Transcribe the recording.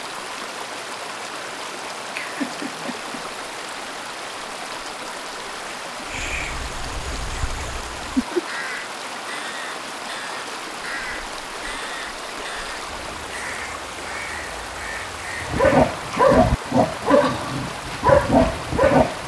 (no speech)